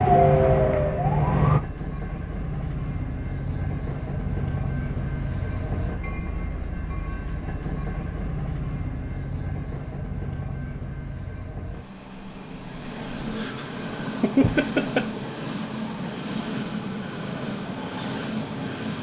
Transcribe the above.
(no speech)